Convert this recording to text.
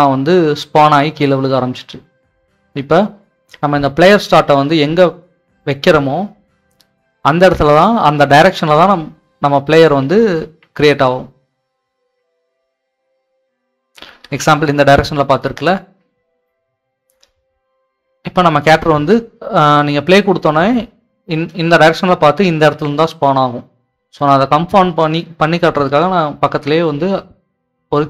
வந்து ஸ்பான் ஆகி கீழே விழுக ஆரம்பிச்சிட்டு. இப்போ நம்ம இந்த பிளேயர் ஸ்டார்ட்டை வந்து எங்கே வைக்கிறோமோ அந்த இடத்துல தான், அந்த டைரெக்ஷனில் தான் நம்ம பிளேயர் வந்து கிரியேட் ஆகும். எக்ஸாம்பிள் இந்த டைரெக்ஷனில் பார்த்துருக்குல. இப்போ நம்ம கேரக்டர் வந்து நீங்கள் ப்ளே கொடுத்தோன்னே இந்த டைரெக்ஷனில் பார்த்து இந்த இடத்துல தான் ஸ்பான் ஆகும். ஸோ நான் அதை கன்ஃபார்ம் பண்ணி காட்டுறதுக்காக நான் பக்கத்துலேயே வந்து ஒரு